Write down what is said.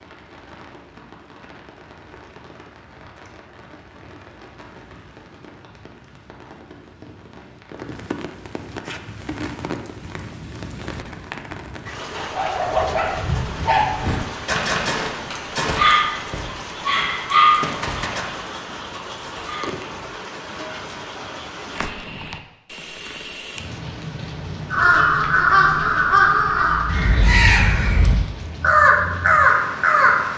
(no speech)